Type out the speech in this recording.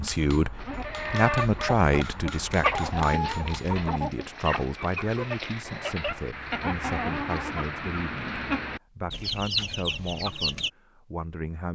ensued, Latimer tried to distract his mind from his own immediate troubles by dwelling with decent sympathy on the second housemaid's bereavement, but he found himself more often wondering how